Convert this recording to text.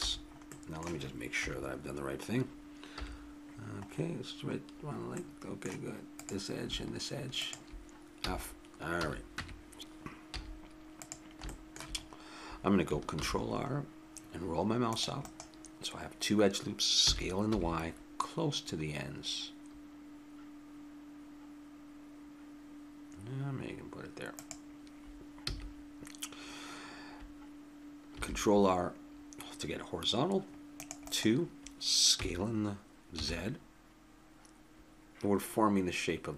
Now let me just make sure that I've done the right thing. Okay, straight one length. Okay, good. This edge and this edge. Off. All right. I'm going to go Control R and roll my mouse out. So I have 2 edge loops, scale in the Y, close to the ends. Maybe you can put it there. Control R to get horizontal. 2, scale in the Z. We're forming the shape of